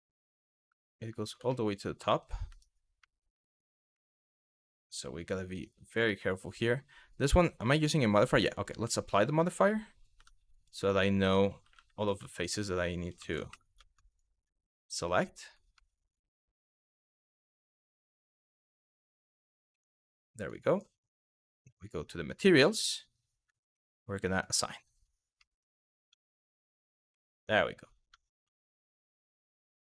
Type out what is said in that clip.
It goes all the way to the top. So we gotta be very careful here. This one, am I using a modifier? Yeah, okay, let's apply the modifier so that I know all of the faces that I need to select. There we go. We go to the materials. We're gonna assign. There we go.